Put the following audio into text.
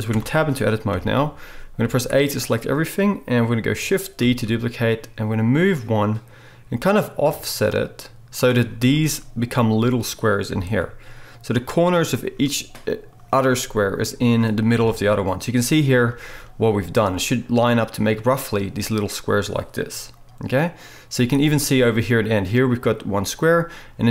So we're going to tab into edit mode now. We're going to press A to select everything, and we're going to go Shift D to duplicate, and we're going to move one and kind of offset it so that these become little squares in here. So the corners of each other square is in the middle of the other one. So you can see here what we've done. It should line up to make roughly these little squares like this. Okay, so you can even see over here at the end here we've got one square, and